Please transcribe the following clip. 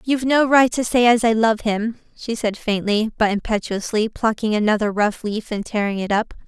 "You've no right to say as I love him," she said faintly, but impetuously, plucking another rough leaf and tearing it up.